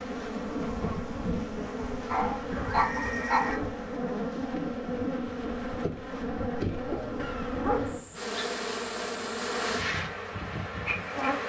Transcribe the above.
(no speech)